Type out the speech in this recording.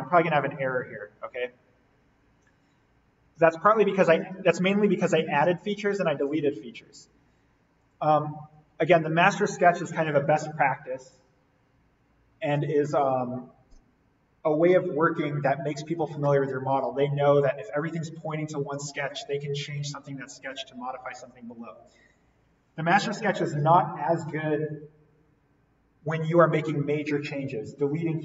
I'm probably going to have an error here, okay? That's mainly because I added features and I deleted features. Again, the master sketch is kind of a best practice and is a way of working that makes people familiar with your model. They know that if everything's pointing to one sketch, they can change something in that sketch to modify something below. The master sketch is not as good when you are making major changes, deleting